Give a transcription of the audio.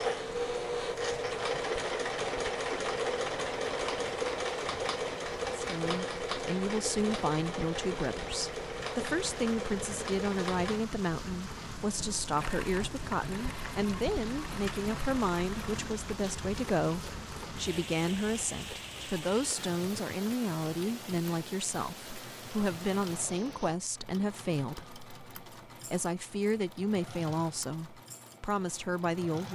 And you will soon find your two brothers. The first thing the princess did on arriving at the mountain was to stop her ears with cotton, and then, making up her mind which was the best way to go, she began her ascent. For those stones are in reality men like yourself, who have been on the same quest and have failed, as I fear that you may fail also, promised her by the old